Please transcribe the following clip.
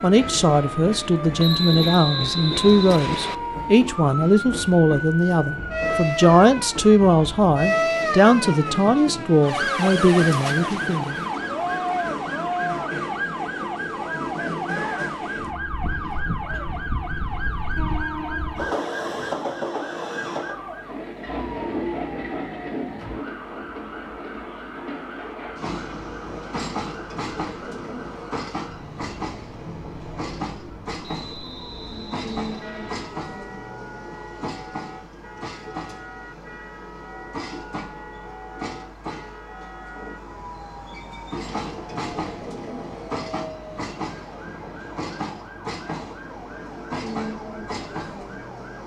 On each side of her stood the gentlemen-at-arms in 2 rows, each one a little smaller than the other, from giants 2 miles high down to the tiniest dwarf no bigger than my little finger.